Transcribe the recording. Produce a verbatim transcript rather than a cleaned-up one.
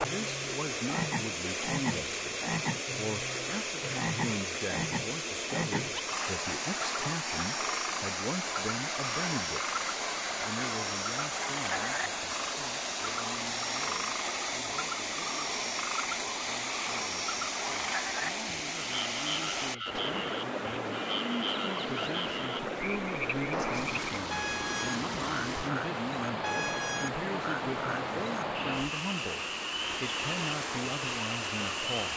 This was not Woodley Poindexter, for after Calhoun's death it was discovered that the ex-captain had once been a Benedict, and there was a young son at the top of the it cannot be otherwise than a call